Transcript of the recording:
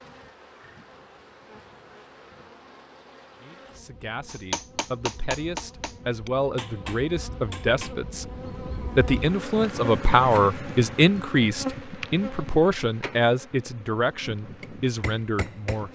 Sagacity of the pettiest as well as the greatest of despots, that the influence of a power is increased in proportion as its direction is rendered more